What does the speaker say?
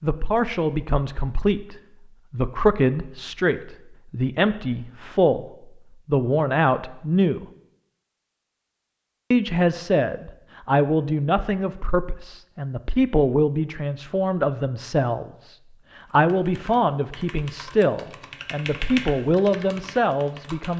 The partial becomes complete, the crooked straight, the empty full, the worn out new. The sage has said, I will do nothing of purpose, and the people will be transformed of themselves. I will be fond of keeping still, and the people will of themselves become